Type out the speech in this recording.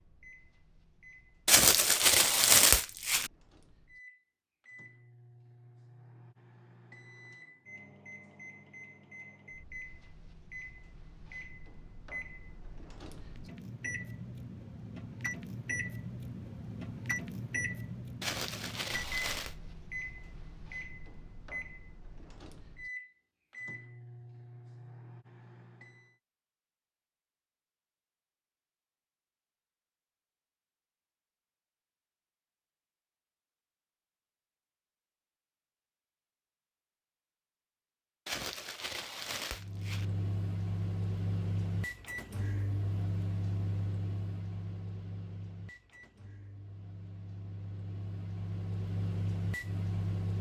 (no speech)